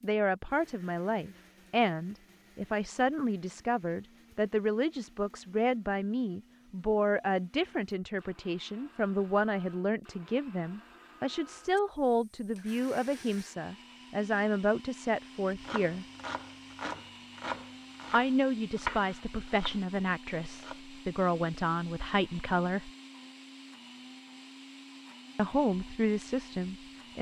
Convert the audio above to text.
They are a part of my life, and if I suddenly discovered that the religious books read by me bore a different interpretation from the one I had learnt to give them, I should still hold to the view of ahimsa, as I am about to set forth here. I know you despise the profession of an actress, the girl went on with heightened color. A home through the system